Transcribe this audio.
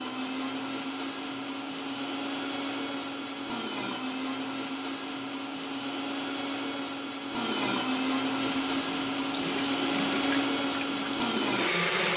(no speech)